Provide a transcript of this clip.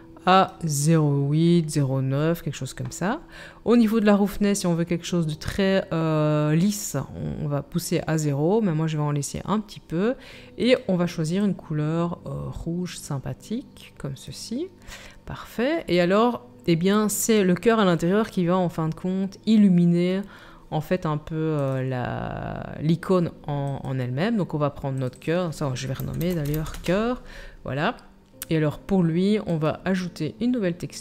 à 0,8, 0,9, quelque chose comme ça. Au niveau de la roughness, si on veut quelque chose de très lisse, on va pousser à 0, mais moi je vais en laisser un petit peu. Et on va choisir une couleur rouge sympathique, comme ceci. Parfait. Et alors, eh bien, c'est le cœur à l'intérieur qui va en fin de compte illuminer en fait un peu l'icône en elle-même. Donc on va prendre notre cœur, ça je vais renommer d'ailleurs cœur, voilà. Et alors pour lui, on va ajouter une nouvelle texture.